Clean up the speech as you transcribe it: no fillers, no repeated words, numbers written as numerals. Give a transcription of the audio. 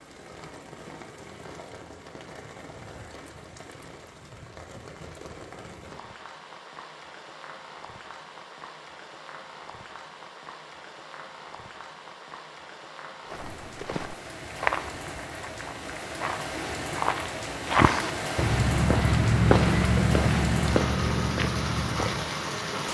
(no speech)